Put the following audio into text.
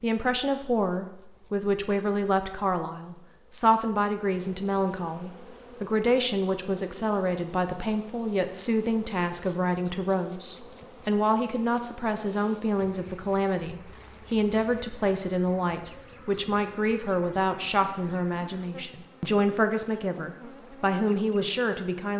The impression of horror with which Waverley left Carlisle softened by degrees into melancholy, a gradation which was accelerated by the painful yet soothing task of writing to Rose; and while he could not suppress his own feelings of the calamity, he endeavoured to place it in a light which might grieve her without shocking her imagination. Joined Fergus Mac Ivor, by whom he was sure to be kindly